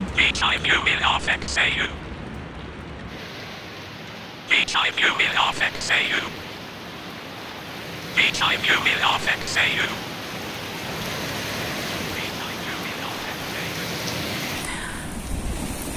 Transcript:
HIV will affect you. HIV will affect you. HIV will affect you.